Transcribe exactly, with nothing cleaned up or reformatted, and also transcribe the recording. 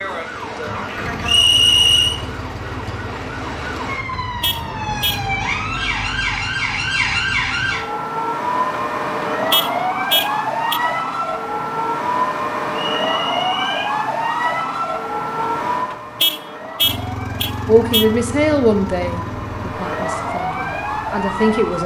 Walking with Miss Hale one day, replied Mister Fodling, and I think it was